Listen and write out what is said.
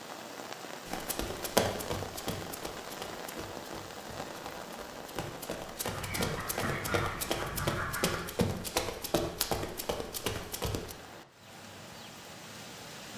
(no speech)